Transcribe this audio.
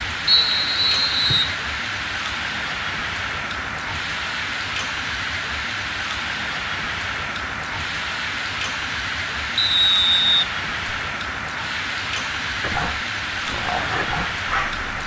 (no speech)